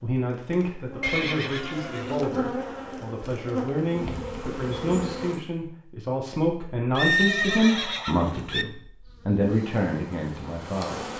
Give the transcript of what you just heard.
We not think that the pleasure of riches is vulgar, while the pleasure of learning, that brings no distinction, is all smoke and nonsense to him? A month or two, and then returned again to my father.